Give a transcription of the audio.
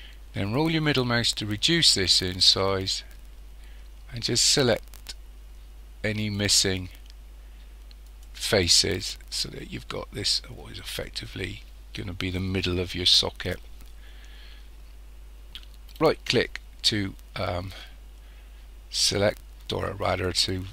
Then roll your middle mouse to reduce this in size and just select any missing faces so that you've got this, what is effectively going to be the middle of your socket. Right click to select, or rather to